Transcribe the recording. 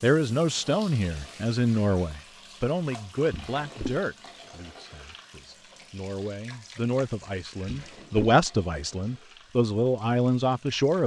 There is no stone here, as in Norway, but only good black dirt. Norway, the north of Iceland, the west of Iceland, those little islands off the shore